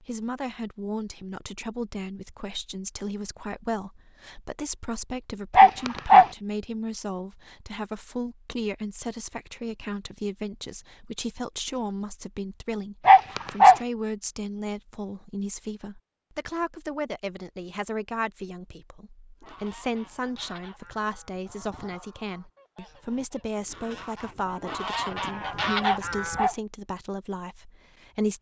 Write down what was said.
His mother had warned him not to trouble Dan with questions till he was quite well, but this prospect of approaching departure made him resolve to have a full, clear, and satisfactory account of the adventures which he felt sure must have been thrilling, from stray words Dan let fall in his fever. The clerk of the weather evidently has a regard for young people, and sends sunshine for class days as often as he can. For Mr. Bear spoke like a father to the children whom he was dismissing to the battle of life, and his